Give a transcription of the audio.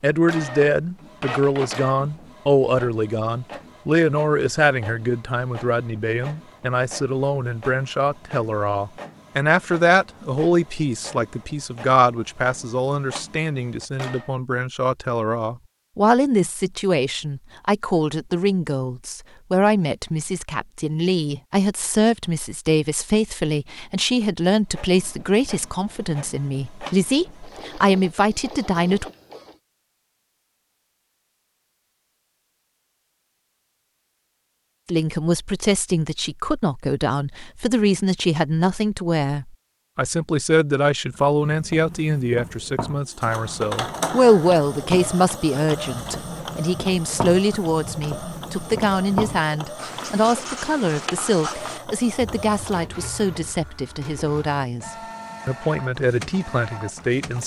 Edward is dead. The girl is gone. Oh, utterly gone. Leonora is having her good time with Rodney Bayham, and I sit alone in Branshaw Teleragh. And after that, a holy peace, like the peace of God, which passes all understanding, descended upon Branshaw Teleragh. While in this situation, I called at the Ringolds, where I met Mrs. Captain Lee. I had served Mrs. Davis faithfully, and she had learned to place the greatest confidence in me. Lizzie, I am invited to dine at Lincoln was protesting that she could not go down for the reason that she had nothing to wear. I simply said that I should follow Nancy out to India after 6 months' time or so. Well, the case must be urgent. And he came slowly towards me, took the gown in his hand, and asked the colour of the silk, as he said the gaslight was so deceptive to his old eyes. An appointment at a tea planting estate in